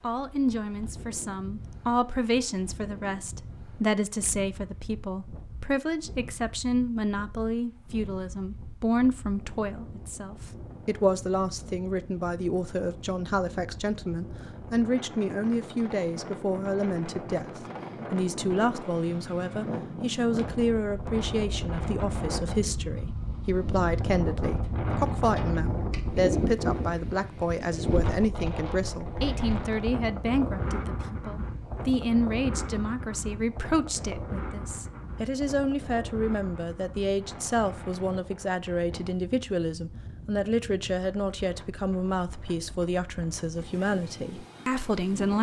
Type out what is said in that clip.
All enjoyments for some, all privations for the rest, that is to say, for the people. Privilege, exception, monopoly, feudalism, born from toil itself. It was the last thing written by the author of John Halifax, Gentleman, and reached me only a few days before her lamented death. In these two last volumes, however, he shows a clearer appreciation of the office of history. He replied candidly, "Cockfighting, ma'am. There's a pit up by the Black Boy as is worth anything can bristle." 1830 had bankrupted the people. The enraged democracy reproached it with this. Yet it is only fair to remember that the age itself was one of exaggerated individualism, and that literature had not yet become a mouthpiece for the utterances of humanity. Scaffoldings and